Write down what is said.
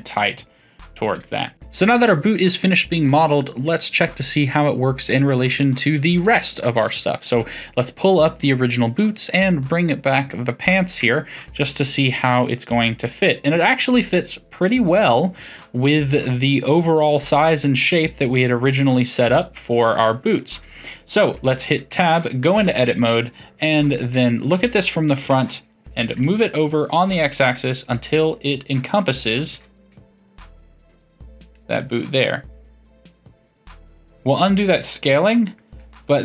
tight towards that. So now that our boot is finished being modeled, let's check to see how it works in relation to the rest of our stuff. So let's pull up the original boots and bring it back the pants here just to see how it's going to fit. And it actually fits pretty well with the overall size and shape that we had originally set up for our boots. So let's hit tab, go into edit mode, and then look at this from the front and move it over on the x-axis until it encompasses that boot there. We'll undo that scaling, but